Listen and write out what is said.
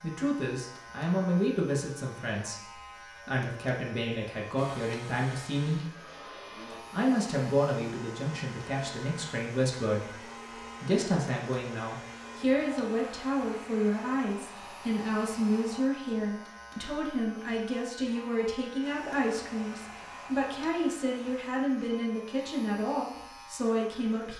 The truth is, I am on my way to visit some friends, and if Captain Benedict had got here in time to see me, I must have gone away to the junction to catch the next train westward. Just as I am going now. Here is a wet towel for your eyes, and I'll smooth your hair. Told him I guessed you were taking out ice creams, but Caddy said you hadn't been in the kitchen at all, so I came up